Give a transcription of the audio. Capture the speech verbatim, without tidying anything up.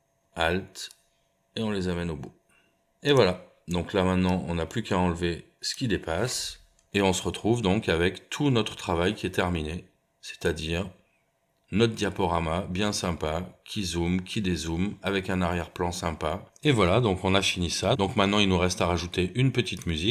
Alt, et on les amène au bout. Et voilà. Donc là maintenant, on n'a plus qu'à enlever ce qui dépasse, et on se retrouve donc avec tout notre travail qui est terminé, c'est-à-dire notre diaporama bien sympa, qui zoome, qui dézoome, avec un arrière-plan sympa. Et voilà, donc on a fini ça. Donc maintenant, il nous reste à rajouter une petite musique.